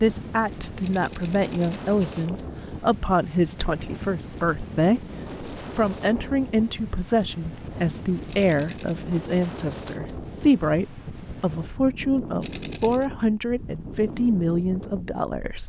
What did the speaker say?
This act did not prevent young Ellison, upon his 21st birthday, from entering into possession, as the heir of his ancestor, Seabright, of a fortune of $450 million.